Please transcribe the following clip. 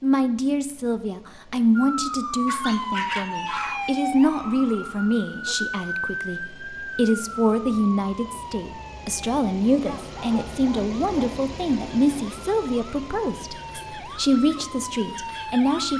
My dear Sylvia, I want you to do something for me. It is not really for me, she added quickly. It is for the United States. Estrella knew this, and it seemed a wonderful thing that Missy Sylvia proposed. She reached the street, and now she